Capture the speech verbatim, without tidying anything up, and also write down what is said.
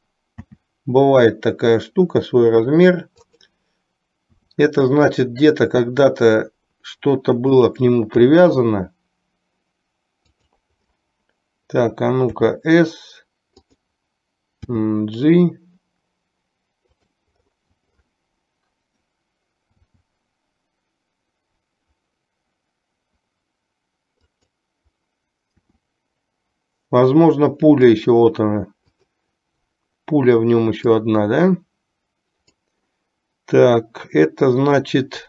Бывает такая штука, свой размер. Это значит, где-то когда-то что-то было к нему привязано. Так, а ну-ка, S, G. Возможно, пуля еще, вот она. Пуля в нем еще одна, да? Так, это значит